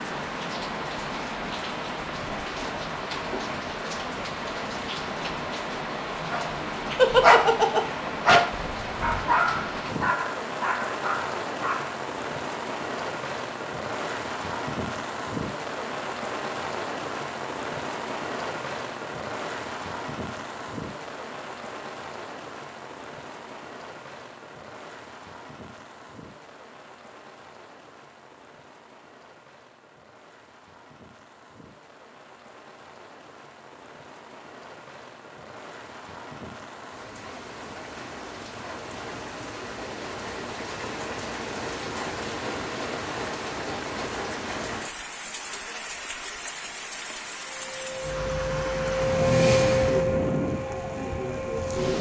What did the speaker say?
(no speech)